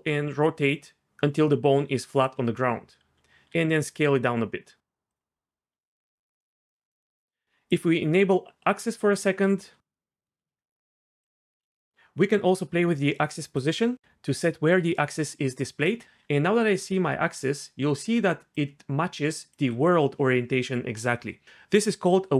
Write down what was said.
and rotate until the bone is flat on the ground, and then scale it down a bit. If we enable axis for a second, we can also play with the axis position to set where the axis is displayed. And now that I see my axis, you'll see that it matches the world orientation exactly. This is called a